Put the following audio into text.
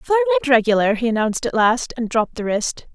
Far Regular, he announced at last, and dropped the wrist.